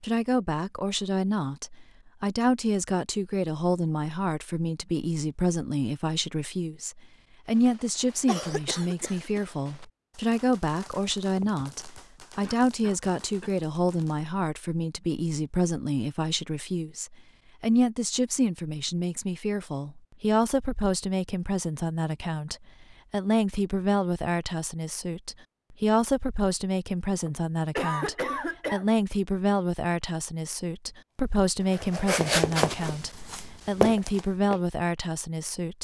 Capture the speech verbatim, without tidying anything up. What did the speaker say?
Should I go back, or should I not? I doubt he has got too great a hold in my heart for me to be easy presently if I should refuse. And yet this gypsy information makes me fearful. Should I go back, or should I not? I doubt he has got too great a hold in my heart for me to be easy presently if I should refuse. And yet this gypsy information makes me fearful. He also proposed to make him presents on that account. At length he prevailed with Aretas in his suit. He also proposed to make him presents on that account. At length he prevailed with Aretas in his suit. Proposed to make him presents on that account. At length he prevailed with Aretas in his suit.